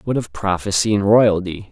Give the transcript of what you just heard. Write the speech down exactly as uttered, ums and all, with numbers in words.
What of prophecy and royalty?